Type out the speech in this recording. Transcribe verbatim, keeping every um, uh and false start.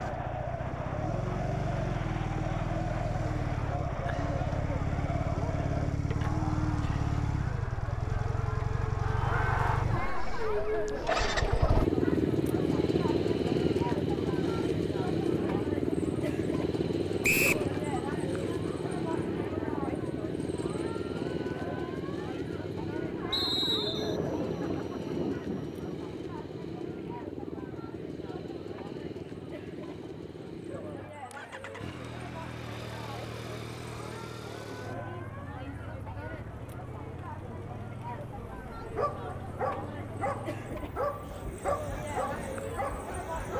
(no speech)